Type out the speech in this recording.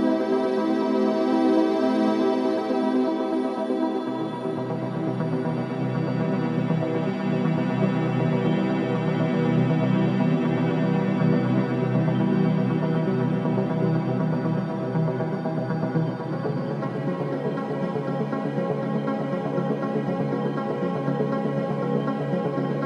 (no speech)